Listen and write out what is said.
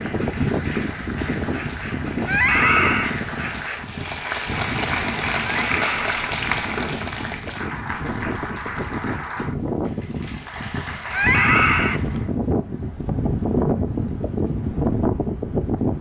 (no speech)